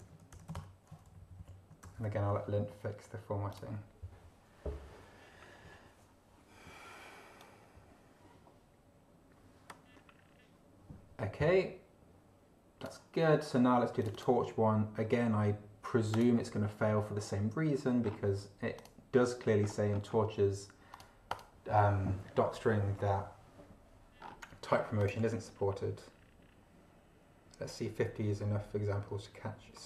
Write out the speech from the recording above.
And again, I'll let Lint fix the formatting. Okay, that's good. So now let's do the torch one. Again, I presume it's going to fail for the same reason, because it does clearly say in torches docstring that type promotion isn't supported. Let's see if 50 is enough examples to catch